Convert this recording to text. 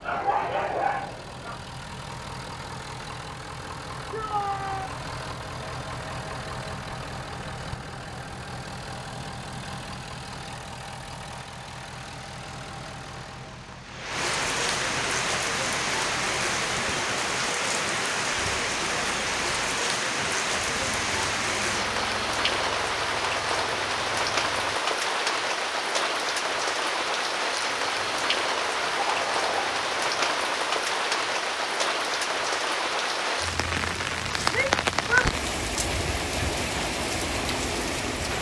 (no speech)